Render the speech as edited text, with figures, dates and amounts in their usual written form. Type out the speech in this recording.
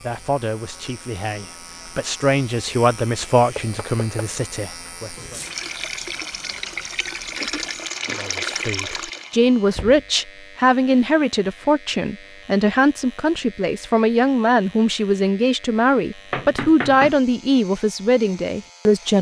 Their fodder was chiefly hay, but strangers who had the misfortune to come into the city were food. Jane was rich, having inherited a fortune and a handsome country place from a young man whom she was engaged to marry, but who died on the eve of his wedding day.